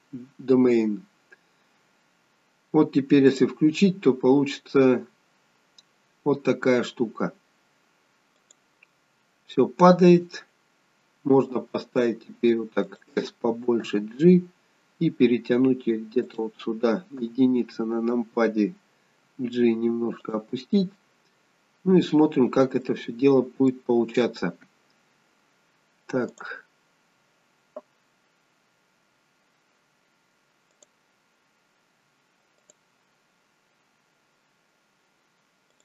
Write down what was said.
domain. Вот теперь, если включить, то получится вот такая штука. Все падает. Можно поставить теперь вот так S побольше G и перетянуть ее где-то вот сюда. Единица на нампаде G немножко опустить. Ну и смотрим, как это все дело будет получаться. Так.